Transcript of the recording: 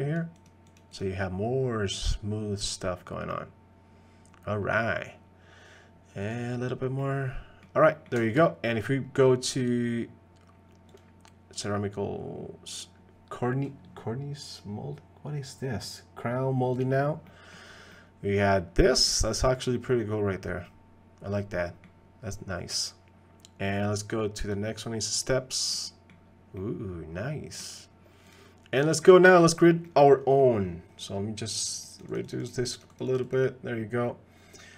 here. So you have more smooth stuff going on. All right. And a little bit more. All right, there you go. And if we go to ceramical cornice mold, what is this? Crown molding now. We had this. That's actually pretty cool right there. I like that. That's nice. And let's go to the next one. Is steps. Ooh, nice. And let's go now. Let's create our own. So let me just reduce this a little bit. There you go.